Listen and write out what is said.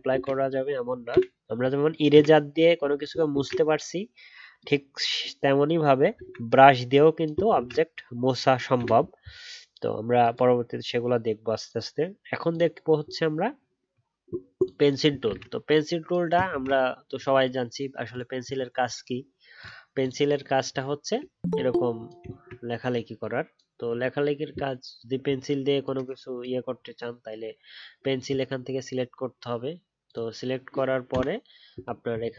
Apply করা যাবে এমন না। আমরা যেমন ইরেজার দিয়ে কোনো কিছুকে মুছতে পারছি, ঠিক তেমনই ভাবে ব্রাশ দিয়েও কিন্তু অবজেক্ট মোছা সম্ভব। তো আমরা পরবর্তীতে সেগুলো দেখবো আস্তে আস্তে। এখন দেখবো হচ্ছে আমরা পেন্সিল টুল। তো পেন্সিল টুলটা আমরা তো সবাই জানছি আসলে পেন্সিলের কাজ কি। পেন্সিলের কাজটা হচ্ছে এরকম লেখালেখি করার। তো লেখালেখির কাজ যদি পেন্সিল দিয়ে কোনো কিছু করতে চান তাহলে পেন্সিল এখান থেকে সিলেক্ট করতে হবে। তো সিলেক্ট করার পরে আপনার